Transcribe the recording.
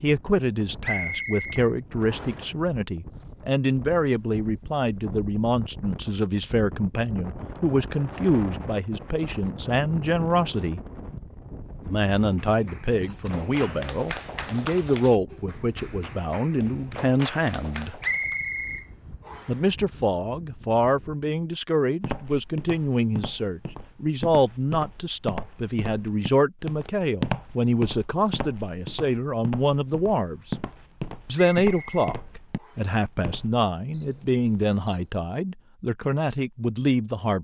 He acquitted his task with characteristic serenity, and invariably replied to the remonstrances of his fair companion, who was confused by his patience and generosity. The man untied the pig from the wheelbarrow, and gave the rope with which it was bound into Pan's hand. But Mr. Fogg, far from being discouraged, was continuing his search, resolved not to stop if he had to resort to Macao, when he was accosted by a sailor on one of the wharves. It was then 8 o'clock. At 9:30, it being then high tide, the Carnatic would leave the harbor.